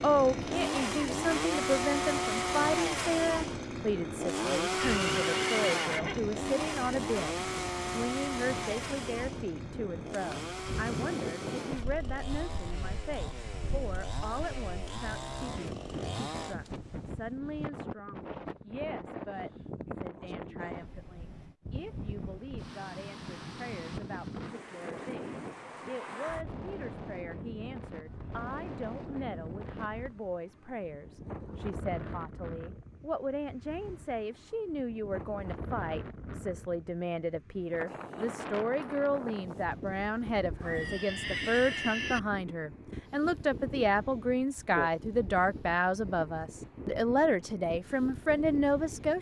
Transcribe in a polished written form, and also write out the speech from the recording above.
Oh, can't you do something to prevent them from fighting, Sarah? Pleaded Cicely, turning to the Troy girl who was sitting on a bench, swinging her shapely bare feet to and fro. I wondered if you read that notion in my face, for all at once, without speaking, she struck, suddenly and strongly. Yes, but, said Dan triumphantly, if you believe God answers prayers about particular things, it was Peter's prayer he answered. I don't meddle with hired boys' prayers, she said haughtily. What would Aunt Jane say if she knew you were going to fight? Cicely demanded of Peter. The Story Girl leaned that brown head of hers against the fir trunk behind her and looked up at the apple-green sky through the dark boughs above us. A letter today from a friend in Nova Scotia.